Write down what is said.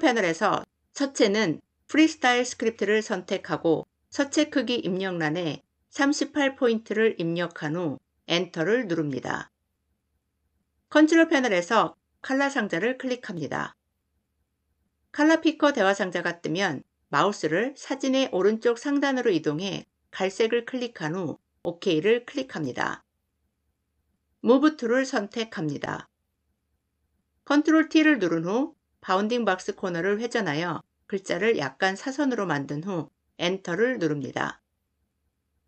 패널에서 첫째는 프리스타일 스크립트를 선택하고 서체 크기 입력란에 38포인트를 입력한 후 엔터를 누릅니다. 컨트롤 패널에서 칼라 상자를 클릭합니다. 칼라 피커 대화 상자가 뜨면 마우스를 사진의 오른쪽 상단으로 이동해 갈색을 클릭한 후 OK를 클릭합니다. 무브 툴을 선택합니다. 컨트롤 T를 누른 후 바운딩 박스 코너를 회전하여 글자를 약간 사선으로 만든 후 엔터를 누릅니다.